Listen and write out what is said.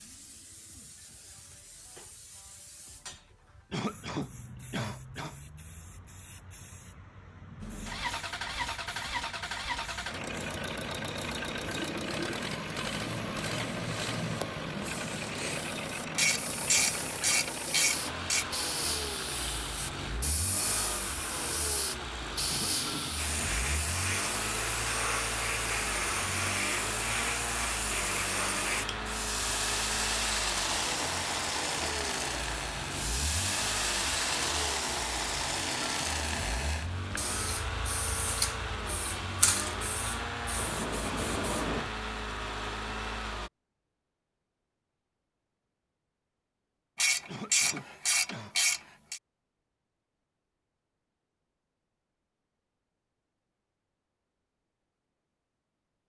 (no speech)